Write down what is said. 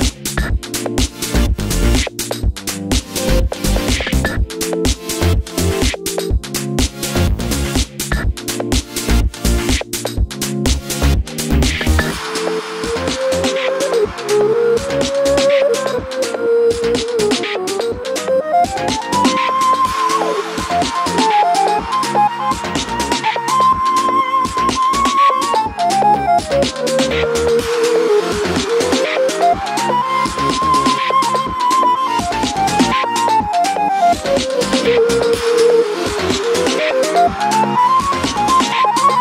(no speech)